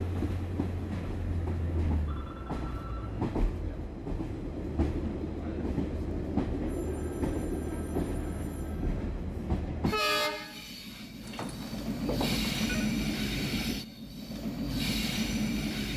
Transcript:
(no speech)